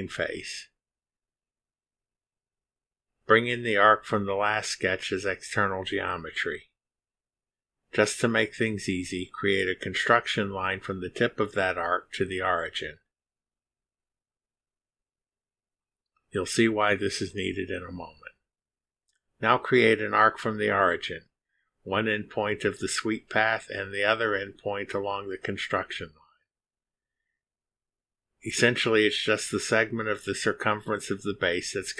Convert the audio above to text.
face. Bring in the arc from the last sketch as external geometry. Just to make things easy, create a construction line from the tip of that arc to the origin. You'll see why this is needed in a moment. Now create an arc from the origin, one endpoint of the sweep path and the other endpoint along the construction line. Essentially, it's just the segment of the circumference of the base that's